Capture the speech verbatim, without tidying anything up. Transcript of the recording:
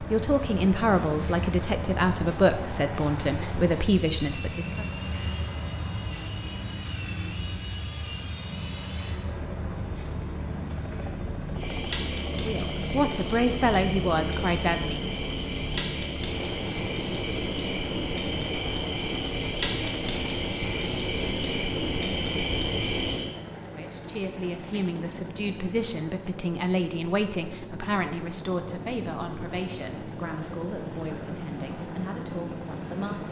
"You're talking in parables like a detective out of a book," said Thornton, with a peevishness that his cousin... "What a brave fellow he was!" cried Beverly. Cheerfully assuming the subdued position befitting a lady-in-waiting, apparently restored to favour on probation, grammar school that the boy was attending, and had a talk in front of the masters.